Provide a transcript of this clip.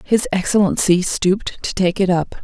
His Excellency stooped to take it up.